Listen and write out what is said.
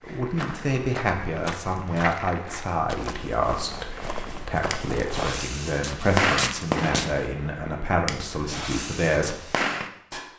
"Wouldn't they be happier somewhere outside?" he asked, tactfully expressing his own preference in the matter in an apparent solicitude for theirs.